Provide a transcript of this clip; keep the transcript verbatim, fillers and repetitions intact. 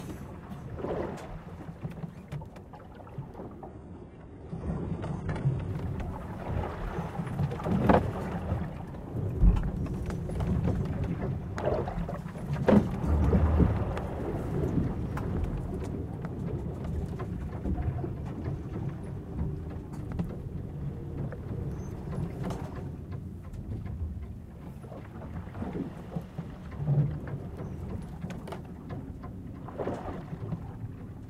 (no speech)